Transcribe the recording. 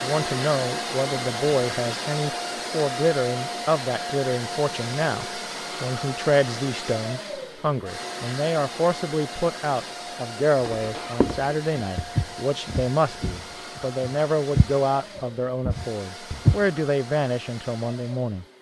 want to know whether the boy has any foreglittering of that glittering fortune now, when he treads these stones, hungry. When they are forcibly put out of Garraway on Saturday night, which they must be, for they never would go out of their own accord. Where do they vanish until Monday morning?